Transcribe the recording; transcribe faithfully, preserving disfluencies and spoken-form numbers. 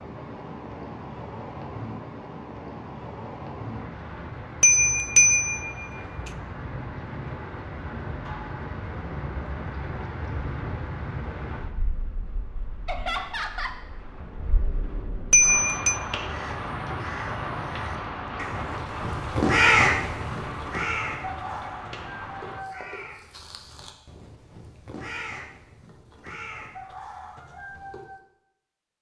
(no speech)